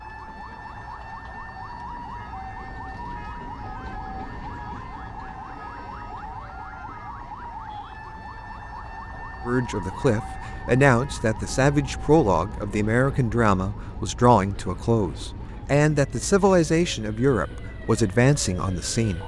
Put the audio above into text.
Verge of the cliff announced that the savage prologue of the American drama was drawing to a close, and that the civilization of Europe was advancing on the scene.